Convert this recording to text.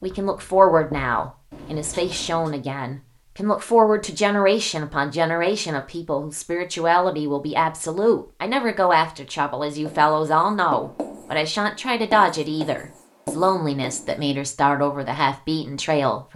We can look forward now, in his face shone again. Can look forward to generation upon generation of people whose spirituality will be absolute. I never go after trouble, as you fellows all know, but I shan't try to dodge it either. It was loneliness that made her start over the half-beaten trail